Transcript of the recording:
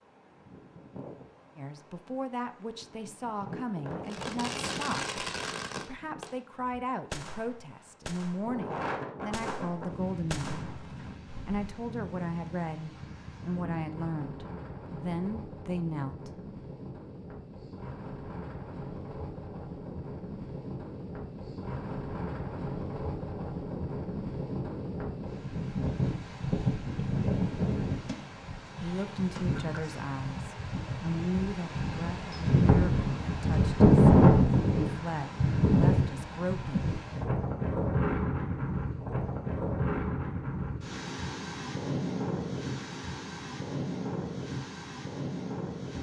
Before that which they saw coming and could not stop. Perhaps they cried out in protest in the morning. Then I called the golden woman, and I told her what I had read and what I had learned. Then they knelt. We looked into each other's eyes, and we knew that the breath of a miracle had touched us. We fled and left us groping.